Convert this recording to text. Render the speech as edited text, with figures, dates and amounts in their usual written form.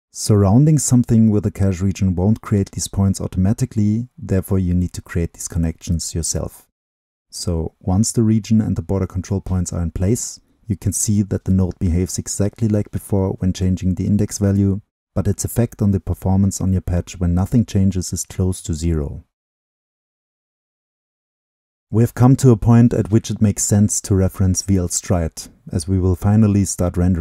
Surrounding something with a cache region won't create these points automatically, therefore you need to create these connections yourself. So once the region and the border control points are in place, you can see that the node behaves exactly like before when changing the index value, but its effect on the performance on your patch when nothing changes is close to 0. We have come to a point at which it makes sense to reference VL Stride, as we will finally start rendering